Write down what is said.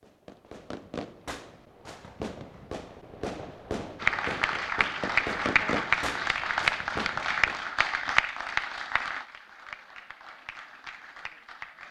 (no speech)